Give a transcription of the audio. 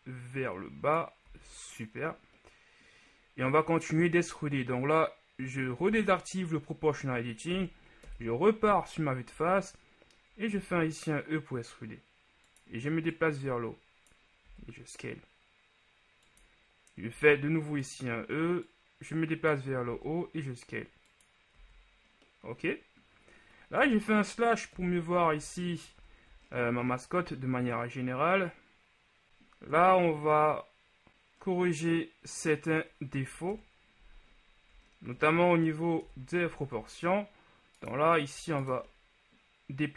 vers le bas. Super. Et on va continuer d'extruder. Donc là, je redésactive le Proportional Editing. Je repars sur ma vue de face. Et je fais ici un E pour extruder. Et je me déplace vers l'eau. Et je scale. Je fais de nouveau ici un E. Je me déplace vers le haut et je scale. Ok. Là, j'ai fait un slash pour mieux voir ici ma mascotte de manière générale. Là, on va corriger certains défauts, notamment au niveau des proportions. Donc là, ici, on va déplacer